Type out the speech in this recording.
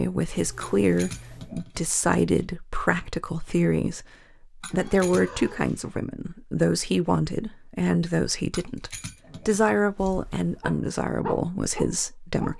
with his clear, decided, practical theories that there were two kinds of women, those he wanted and those he didn't. Desirable and undesirable was his demarcation.